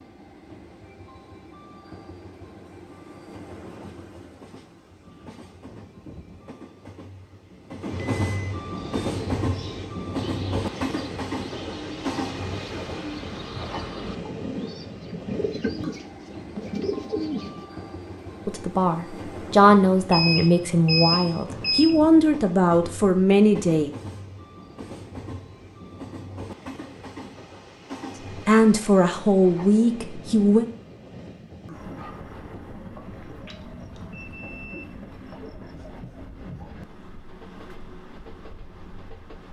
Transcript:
To the bar. John knows that and it makes him wild. He wandered about for many days. And for a whole week, he went.